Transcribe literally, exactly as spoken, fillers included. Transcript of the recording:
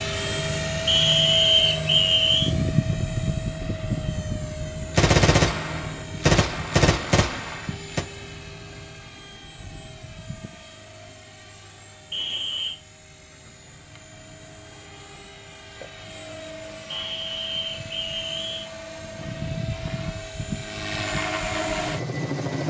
(no speech)